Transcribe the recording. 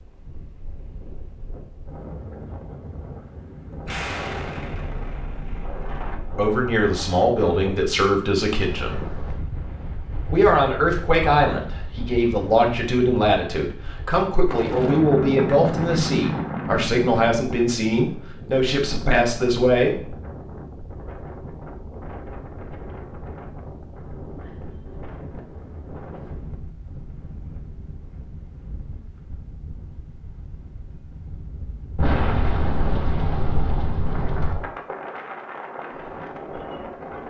Over near the small building that served as a kitchen. We are on Earthquake Island. He gave the longitude and latitude. Come quickly or we will be engulfed in the sea. Our signal hasn't been seen. No ships have passed this way.